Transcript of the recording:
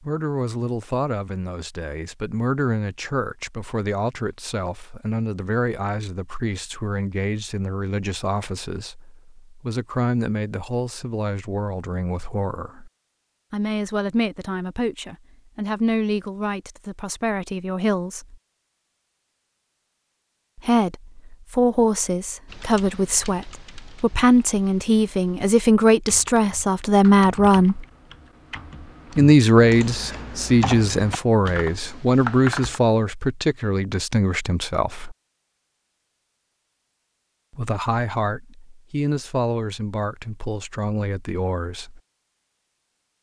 Murder was little thought of in those days, but murder in a church, before the altar itself, and under the very eyes of the priests who were engaged in their religious offices, was a crime that made the whole civilized world ring with horror. I may as well admit that I am a poacher, and have no legal right to the prosperity of your hills. Head, 4 horses, covered with sweat, were panting and heaving as if in great distress after their mad run. In these raids, sieges, and forays, one of Bruce's followers particularly distinguished himself. With a high heart, he and his followers embarked and pulled strongly at the oars.